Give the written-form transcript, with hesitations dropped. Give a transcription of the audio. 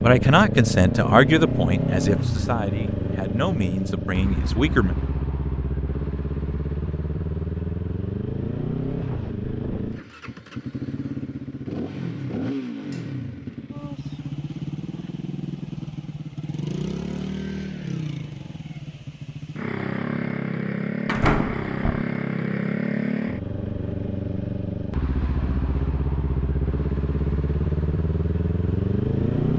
But I cannot consent to argue the point as if society had no means of bringing its weaker members.